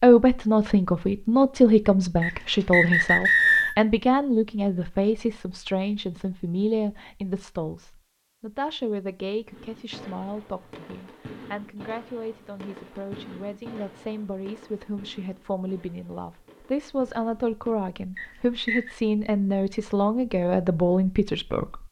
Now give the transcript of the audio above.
Oh, better not think of it, not till he comes back, she told herself, and began looking at the faces, some strange and some familiar, in the stalls. Natasha, with a gay, coquettish smile, talked to him, and congratulated on his approaching wedding that same Borís with whom she had formerly been in love. This was Anatole Kuragin, whom she had seen and noticed long ago at the ball in Petersburg.